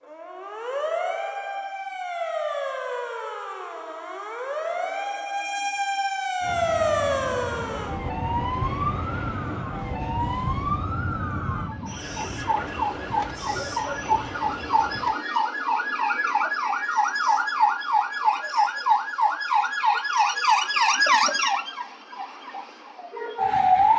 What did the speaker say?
(no speech)